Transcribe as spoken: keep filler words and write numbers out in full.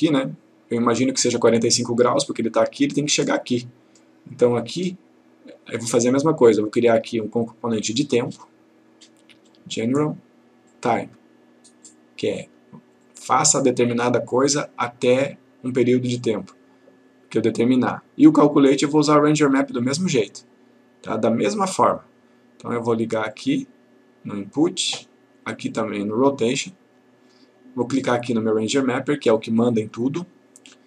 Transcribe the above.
aqui, né? Eu imagino que seja quarenta e cinco graus, porque ele está aqui, ele tem que chegar aqui. Então aqui, eu vou fazer a mesma coisa, eu vou criar aqui um componente de tempo, general time, que é faça determinada coisa até um período de tempo que eu determinar. E o calculate eu vou usar o ranger map do mesmo jeito, tá? Da mesma forma. Então eu vou ligar aqui no input, aqui também no rotation, vou clicar aqui no meu ranger mapper, que é o que manda em tudo,